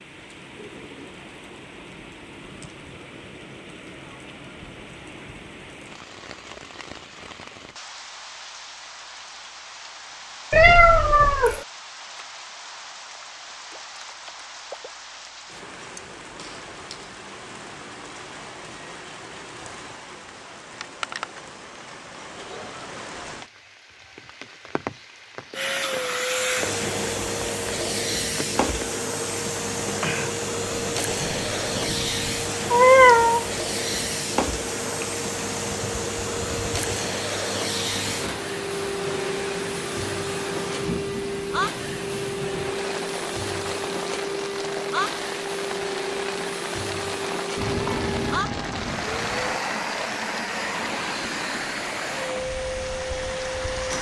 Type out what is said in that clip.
(no speech)